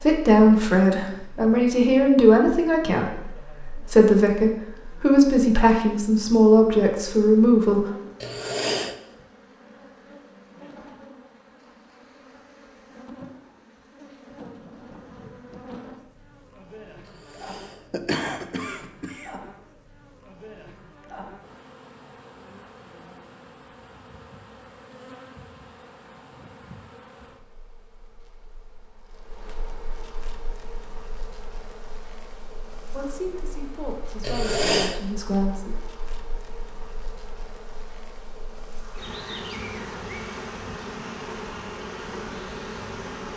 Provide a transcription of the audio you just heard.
"Sit down, Fred. I'm ready to hear and do anything I can," said the vicar, who was busy packing some small objects for removal. One seemed to see thoughts as well as courage in his glances.